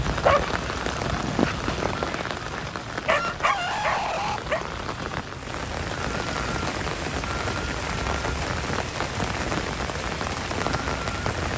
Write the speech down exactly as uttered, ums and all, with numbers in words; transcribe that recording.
(no speech)